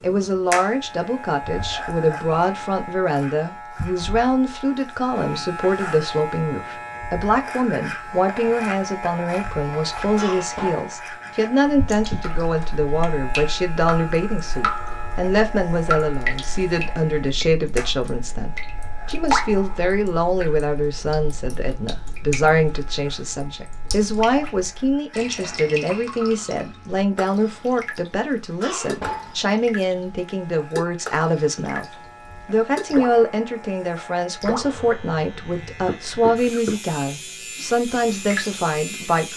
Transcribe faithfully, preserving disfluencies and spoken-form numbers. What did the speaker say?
It was a large double cottage with a broad front veranda whose round fluted columns supported the sloping roof. A black woman, wiping her hands upon her apron, was close at his heels. She had not intended to go into the water, but she had donned her bathing suit and left Mademoiselle alone, seated under the shade of the children's tent. "She must feel very lonely without her son," said Edna, desiring to change the subject. His wife was keenly interested in everything he said, laying down her fork the better to listen, chiming in, taking the words out of his mouth. The Ratignolles entertained their friends once a fortnight with a soirée musicale, sometimes diversified by